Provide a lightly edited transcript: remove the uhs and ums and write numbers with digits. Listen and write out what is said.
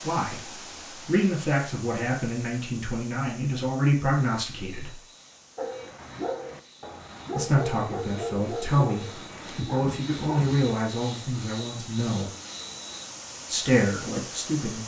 Why? Reading the facts of what happened in 1929, it is already prognosticated. Let's not talk about that, Philip. Tell me. Oh, if you could only realize all the things I want to know. Stare like a stupid